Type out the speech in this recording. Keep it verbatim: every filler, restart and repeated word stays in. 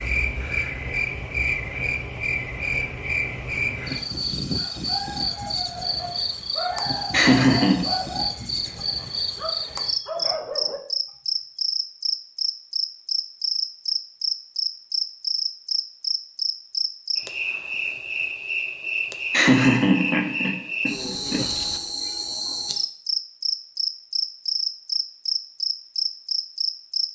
(no speech)